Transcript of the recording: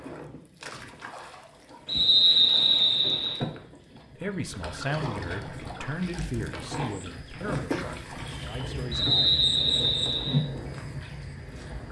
Every small sound we heard turned in fear to see whether a terrible shark 5 stories high.